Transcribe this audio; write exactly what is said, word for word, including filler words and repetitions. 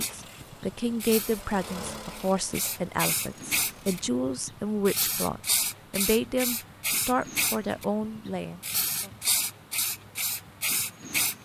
The king gave them presents of horses and elephants, and jewels and rich cloths, and bade them start for their own land.